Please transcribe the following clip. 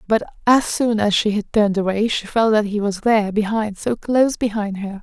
But as soon as she had turned away, she felt that he was there, behind, so close behind her.